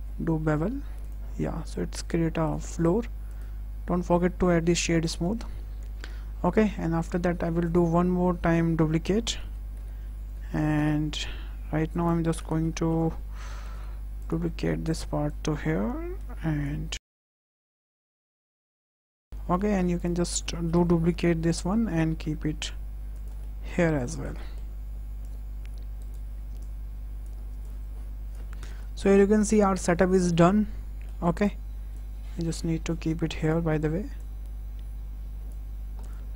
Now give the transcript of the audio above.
do bevel. Yeah, so it's create a floor. Don't forget to add the shade smooth. Okay, and after that I will do one more time duplicate, and right now I'm just going to duplicate this part to here, and okay, and you can just do duplicate this one and keep it here as well. So here you can see our setup is done. Okay, you just need to keep it here, by the way.